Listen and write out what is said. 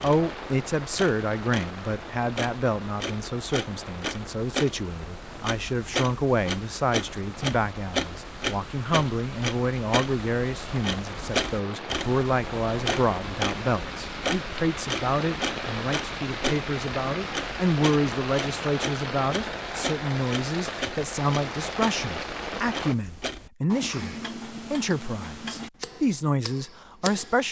Oh, it's absurd, I grant, but had that belt not been so circumstanced and so situated, I should have shrunk away into side streets and back alleys, walking humbly and avoiding all gregarious humans except those who were likewise abroad without belts. He prates about it, and writes to the papers about it, and worries the legislatures about it, certain noises that sound like discretion, acumen, initiative, enterprise. These noises are especially